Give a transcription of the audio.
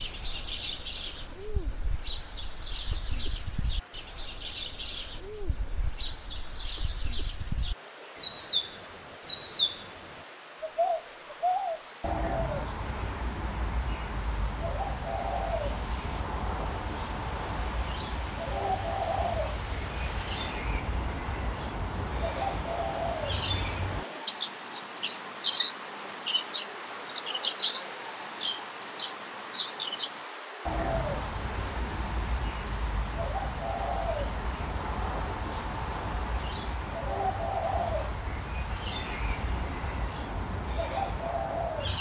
(no speech)